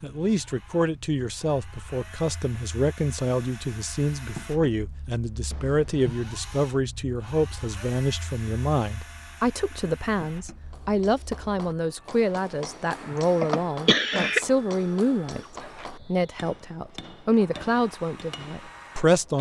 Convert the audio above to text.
At least record it to yourself before custom has reconciled you to the scenes before you and the disparity of your discoveries to your hopes has vanished from your mind. I took to the pans. I love to climb on those queer ladders that roll along like silvery moonlight. Ned helped out. Only the clouds won't divide. Pressed on